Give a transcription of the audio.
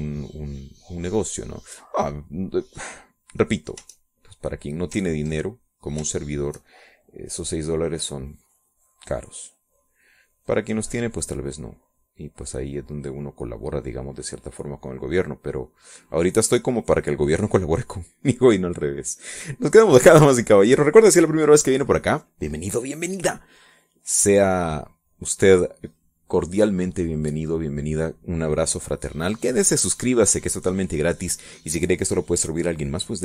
negocio, ¿no? Repito, pues para quien no tiene dinero, como un servidor, esos $6 son caros. Para quien los tiene, pues tal vez no. Y pues ahí es donde uno colabora, digamos, de cierta forma con el gobierno. Pero ahorita estoy como para que el gobierno colabore conmigo y no al revés. Nos quedamos acá, damas y caballeros. Recuerda si es la primera vez que viene por acá. Bienvenido, bienvenida. Sea usted cordialmente bienvenido, bienvenida. Un abrazo fraternal. Quédese, suscríbase, que es totalmente gratis. Y si cree que esto lo puede servir a alguien más, pues